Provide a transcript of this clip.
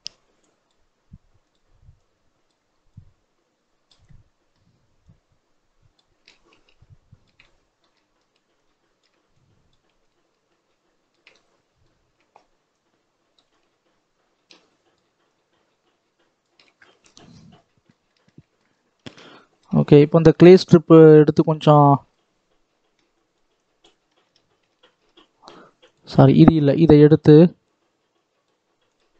okay, இப்போ இந்த clay strip எடுத்து கொஞ்சம் சாரி இது இல்லை, இதை எடுத்து